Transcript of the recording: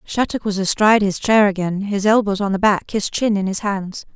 Shattuck was astride his chair again, his elbows on the back, his chin in his hands.